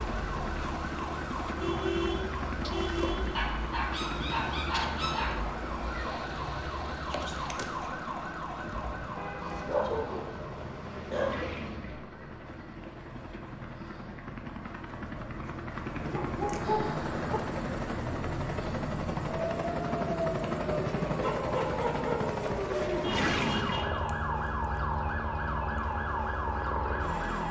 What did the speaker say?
(no speech)